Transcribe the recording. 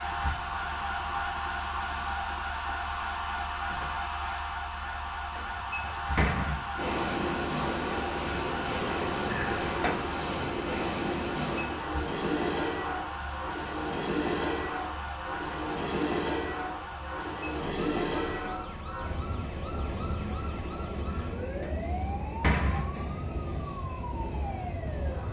(no speech)